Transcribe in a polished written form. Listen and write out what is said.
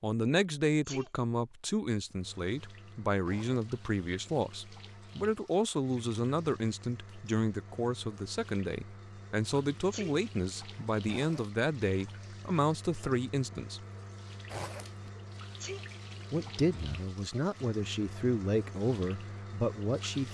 On the next day it would come up 2 instants late by reason of the previous loss, but it also loses another instant during the course of the second day, and so the total lateness by the end of that day amounts to 3 instants. What did matter was not whether she threw Lake over, but what she